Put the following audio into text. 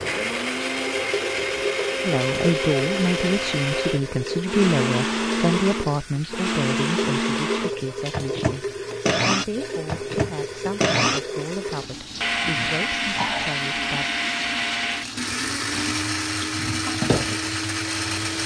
Now, a door may be assumed to be considerably lower than the apartments or buildings into which the kids are admission, and therefore to have some kind of door above it is great and carried, but